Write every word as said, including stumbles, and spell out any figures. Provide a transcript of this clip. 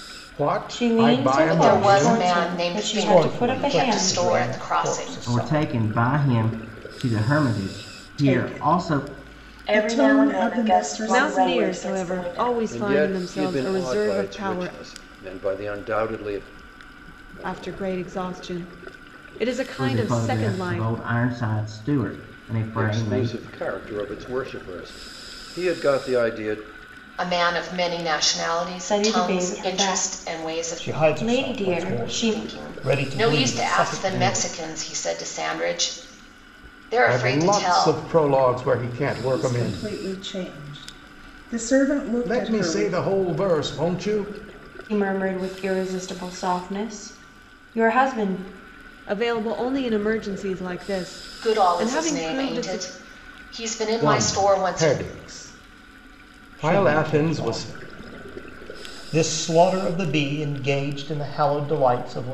What? She means that there was a man named Finn who kept a store at the crossing. Were taken by him to the hermitage. Here also. Every now and then, Mountaineers, however, always find in themselves a reserve of power and by the undoubtedly after great exhaustion. It is a kind of second life. Of old Ironside Stewart, and a frame the exclusive character of its worshippers. He had got the idea. A man of many nationalities, tongues, interests, and ways of she hides Lady dear, she ready to no use to ask the Mexicans, he said to Sandridge. They're afraid to tell. Lots of prologues where he can't work them in. Completely changed. The servant looked at her. Let me say the whole verse, won't you? He murmured with irresistible softness. Your husband. Available only in emergencies like this. Goodall is his name, ain't it? He's been in my store once. Headaches. While Athens was... This slaughter of the bee engaged in the hallowed delights of